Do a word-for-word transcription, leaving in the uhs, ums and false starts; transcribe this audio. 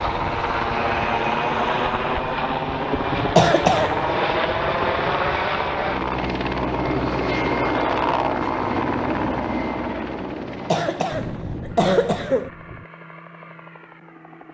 (no speech)